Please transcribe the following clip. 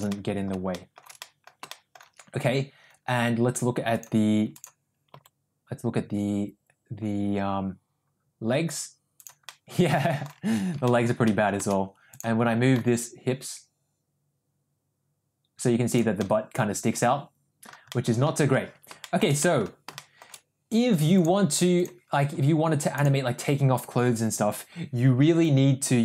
doesn't get in the way. Okay, and let's look at the legs. Yeah, the legs are pretty bad as well. And when I move this hips, so you can see that the butt kind of sticks out, which is not so great. Okay, so if you wanted to animate like taking off clothes and stuff, you really need to